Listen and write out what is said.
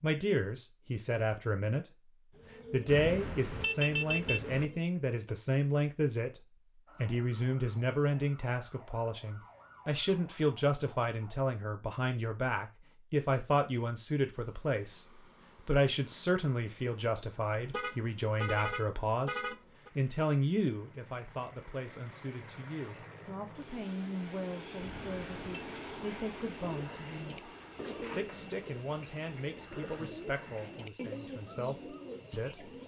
"My dears," he said after a minute, "the day is the same length as anything that is the same length as it." And he resumed his never ending task of polishing. "I shouldn't feel justified in telling her behind your back if I thought you unsuited for the place. But I should certainly feel justified," he rejoined after a pause, "in telling you if I thought the place unsuited to you." After paying him well for his services, they said good-bye to him. "A thick stick in one's hand makes people respectful," he was saying to himself. "Bit.